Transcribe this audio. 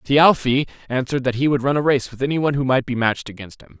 Thialfi answered that he would run a race with anyone who might be matched against him.